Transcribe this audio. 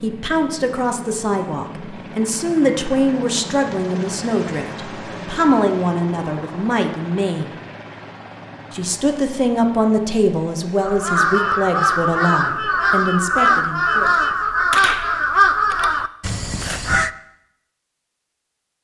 He pounced across the sidewalk, and soon the twain were struggling in the snowdrift, pummeling one another with might and main. She stood the thing up on the table as well as his weak legs would allow, and inspected him critically.